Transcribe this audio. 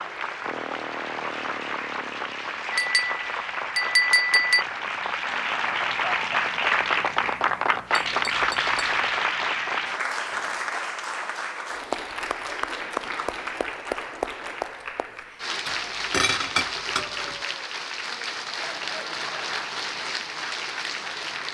(no speech)